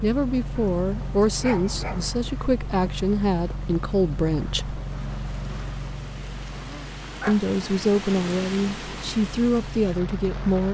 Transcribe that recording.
Never before or since was such a quick action had in Cold Branch. Windows was open already. She threw up the other to get more